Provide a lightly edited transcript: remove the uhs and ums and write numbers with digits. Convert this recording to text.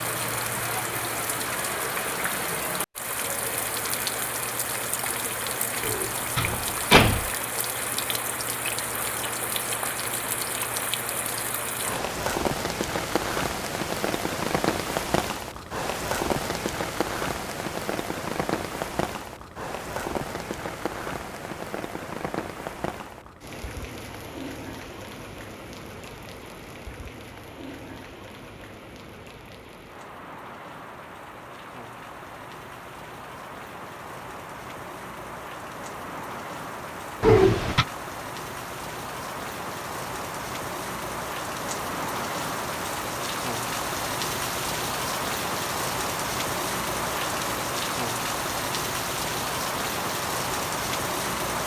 (no speech)